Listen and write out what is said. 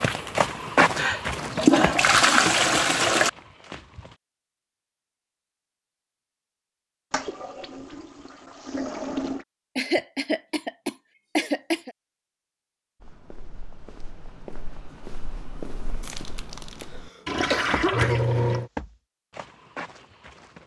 (no speech)